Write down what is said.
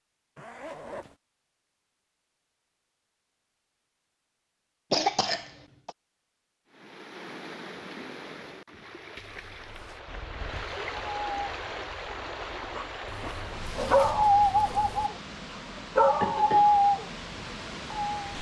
(no speech)